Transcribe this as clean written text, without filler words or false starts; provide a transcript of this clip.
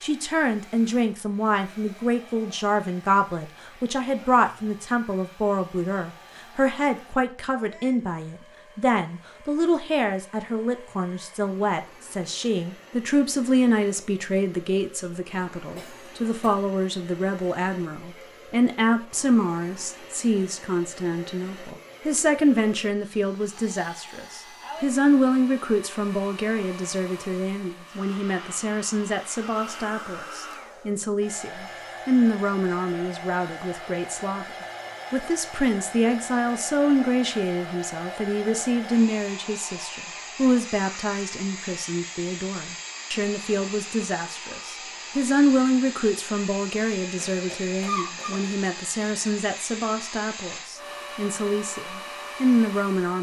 She turned and drank some wine from the great gold Jarvan goblet which I had brought from the temple of Borobudur, her head quite covered in by it. Then, the little hairs at her lip corners still wet, says she, "The troops of Leonidas betrayed the gates of the capital to the followers of the rebel admiral, and Apsimaris seized Constantinople. His second venture in the field was disastrous. His unwilling recruits from Bulgaria deserted to the enemy when he met the Saracens at Sebastopol in Cilicia, and the Roman army was routed with great slaughter. With this prince the exile so ingratiated himself that he received in marriage his sister, who was baptized and christened Theodora. In the field was disastrous. His unwilling recruits from Bulgaria deserted to the enemy when he met the Saracens at Sebastopol in Cilicia, and the Roman army